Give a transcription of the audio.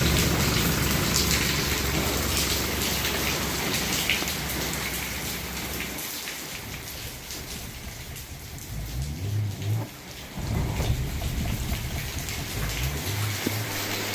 (no speech)